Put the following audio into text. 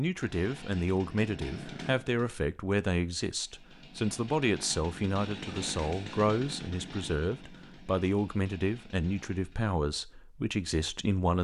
Nutritive and the augmentative have their effect where they exist, since the body itself united to the soul grows and is preserved by the augmentative and nutritive powers which exist in one